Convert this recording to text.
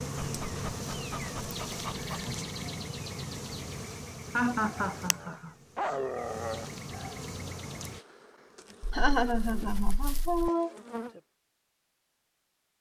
(no speech)